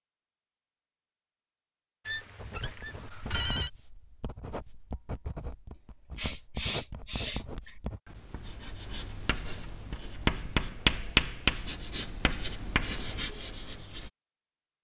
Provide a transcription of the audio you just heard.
(no speech)